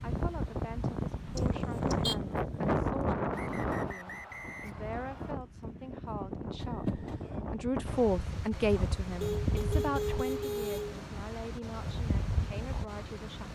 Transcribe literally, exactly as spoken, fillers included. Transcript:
I followed the bend of his poor shrunken hand and saw it and there I felt something hard and sharp, and drew it forth and gave it to him. It is about twenty years since my lady Marchioness came abroad with a shop.